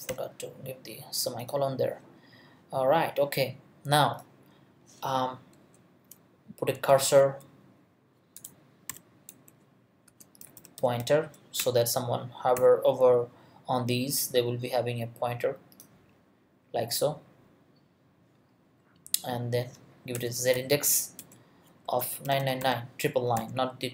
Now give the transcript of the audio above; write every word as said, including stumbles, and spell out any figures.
forgot to give the semicolon there. All right, okay, now um, put a cursor pointer so that someone hover over on these, they will be having a pointer like so, and then give it a z index of nine nine nine triple nine, not the